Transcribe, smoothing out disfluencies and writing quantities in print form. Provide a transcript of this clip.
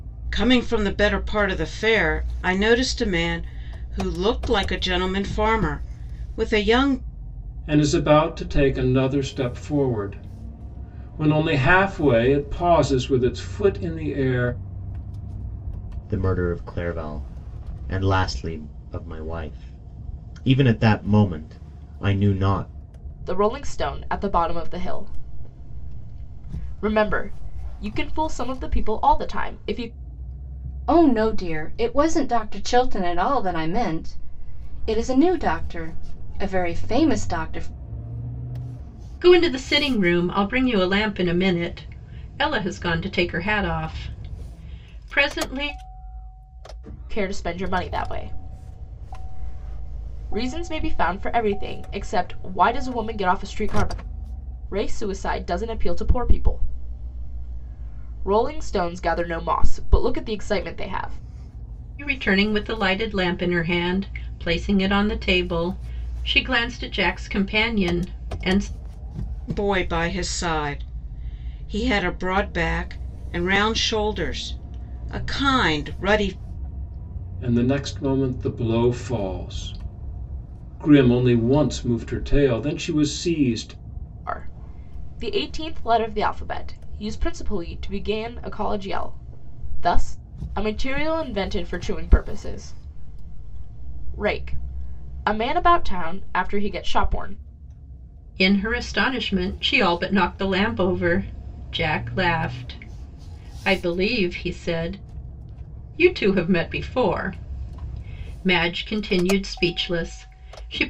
Coming from the better part of the fair, I noticed a man who looked like a gentleman farmer, with a young... and is about to take another step forward. When only halfway, it pauses with its foot in the air. The murder of Clerval, and lastly, of my wife. Even at that moment, I knew not. The rolling stone at the bottom of the hill. Remember, you can fool some of the people all the time if you... Oh, no, dear. It wasn't Dr. Chilton at all that I meant. It is a new doctor. A very famous doctor. Go into the sitting room. I'll bring you a lamp in a minute. Ella has gone to take her hat off. Presently... Care to spend your money that way. Reasons may be found for everything, except why does a woman get off a streetcar? Race suicide doesn't appeal to poor people. Rolling stones gather no moss, but look at the excitement they have. You're returning with the lighted lamp in her hand, placing it on the table. She glanced at Jack's companion and... boy by his side. He had a broad back and round shoulders, a kind, ruddy... And the next moment the blow falls. Grim only once moved her tail, then she was seized. The 18th letter of the alphabet, used principally to begin a college yell. Thus, a material invented for chewing purposes. Rake. A man about town after he gets shopworn. In her astonishment, she all but knocked the lamp over. Jack laughed. I believe, he said, you two have met before. Madge continued speechless. She